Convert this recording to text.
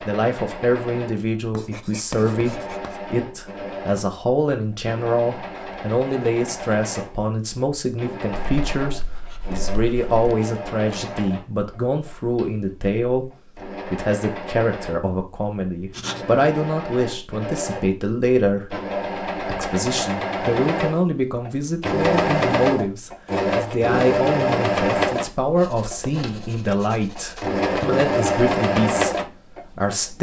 the life of every individual if we survey it as a whole and in general, and only lay stress upon its most significant features, is really always a tragedy, but gone through in detail, it has the character of a comedy. But I do not wish to anticipate the later exposition. The will can only become visible in the motives, as the eye only manifests its power of seeing in the light. To let this briefly be, our